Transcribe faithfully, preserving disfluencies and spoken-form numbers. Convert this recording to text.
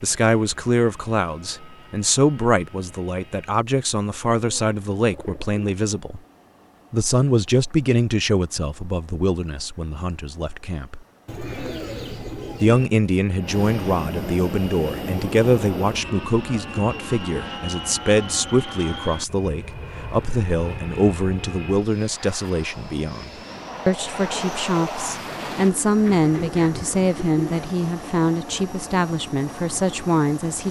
The sky was clear of clouds, and so bright was the light that objects on the farther side of the lake were plainly visible. The sun was just beginning to show itself above the wilderness when the hunters left camp. The young Indian had joined Rod at the open door, and together they watched Mukoki's gaunt figure as it sped swiftly across the lake, up the hill, and over into the wilderness desolation beyond. Searched for cheap shops, and some men began to say of him that he had found a cheap establishment for such wines as he